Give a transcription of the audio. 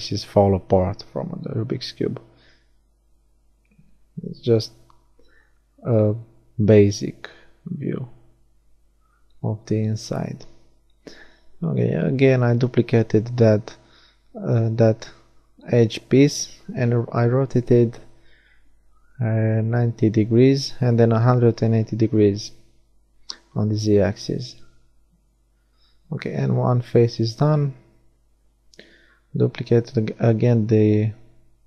pieces fall apart from the Rubik's Cube. It's just a basic view of the inside. Okay, again I duplicated that edge piece and I rotated 90 degrees and then 180 degrees on the z-axis. Okay, and one face is done. Duplicate again the